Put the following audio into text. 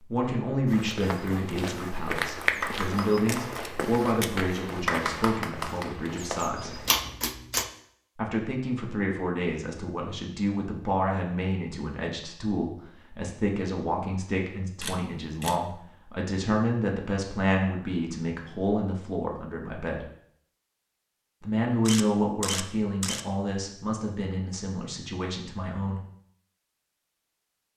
One can only reach them through the gates of the palace, the prison buildings, or by the bridge of which I have spoken called the Bridge of Sighs. After thinking for 3 or 4 days as to what I should do with the bar I had made into an edged tool, as thick as a walking stick and 20 inches long, I determined that the best plan would be to make a hole in the floor under my bed. The man who would know what were my feelings at all this must have been in a similar situation to my own.